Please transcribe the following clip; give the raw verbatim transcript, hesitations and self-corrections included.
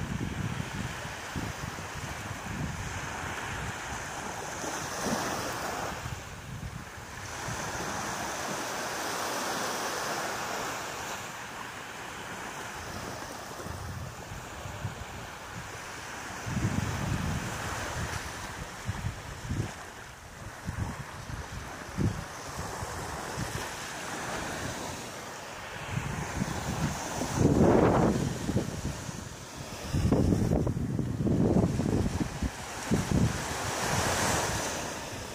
(no speech)